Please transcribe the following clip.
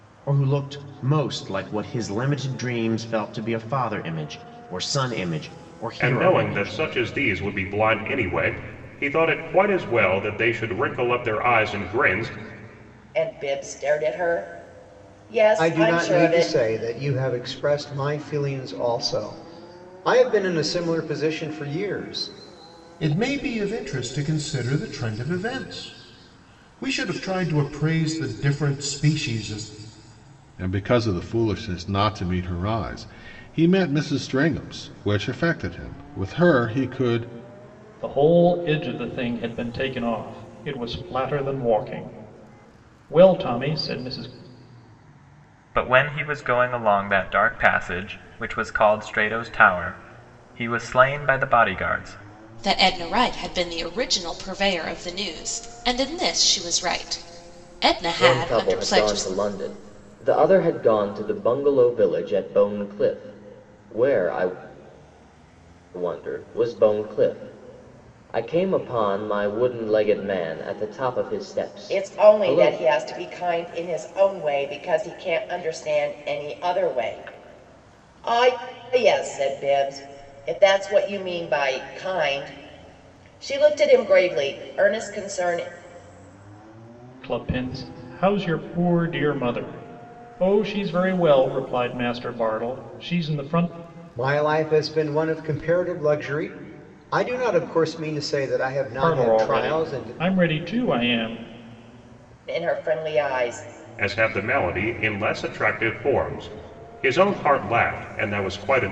or who looked most like what his limited dreams felt to be a father image, or son image, or hero image. And knowing that such as these would be blind anyway, he thought it quite as well that they should wrinkle up their eyes in grins. And Bibb stared at her. Yes, I do not need to say that you have expressed my feelings also. I have been in a similar position for years. It may be of interest to consider the trend of events. We should have tried to appraise the different species. And because of the foolishness not to meet her eyes, he met Mrs. Stringham's, which affected him. With her, he could... The whole edge of the thing had been taken off. It was flatter than walking. Well, Tommy, said Mrs. But when he was going along that dark passage, which was called Strato's Tower, he was slain by the bodyguards. That Edna Wright had been the original purveyor of the news, and in this she was right. Edna had, under pledge... One couple had gone to London. The other had gone to the bungalow village at Bone Cliff. Where, I wondered, was Bone Cliff? I came upon my wooden-legged man at the top of his steps. It's only that he has to be kind in his own way because he can't understand any other way. Yes, said Bibbs, if that's what you mean by kind. She looked at him gravely, earnest concern. Club pins, how's your poor dear mother? Oh, she's very well, replied Master Bartle. She's in the front. My life has been one of comparative luxury. I do not, of course, mean to say that I have not had trials and... I'm ready too, I am. In her friendly eyes. As have the melody in less attractive forms. His own heart laughed, and that was quite a